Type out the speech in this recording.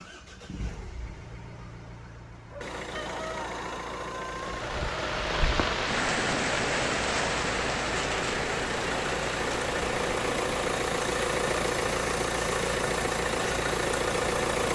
(no speech)